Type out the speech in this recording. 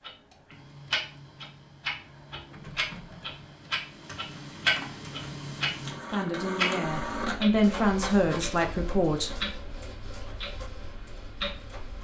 Expanded in the air, and then Franz heard a slight report.